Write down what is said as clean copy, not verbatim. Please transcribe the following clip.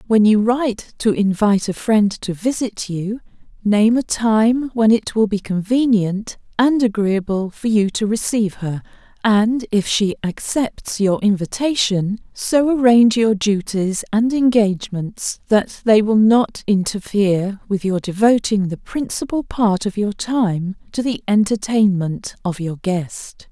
When you write to invite a friend to visit you, name a time when it will be convenient and agreeable for you to receive her, and if she accepts your invitation, so arrange your duties and engagements that they will not interfere with your devoting the principal part of your time to the entertainment of your guest.